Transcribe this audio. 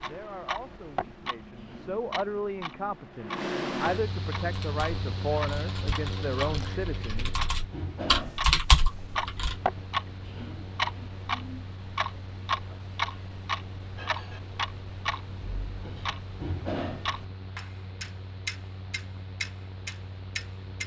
There are also weak nations so utterly incompetent either to protect the rights of foreigners against their own citizens,